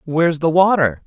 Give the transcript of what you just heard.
Where's the water?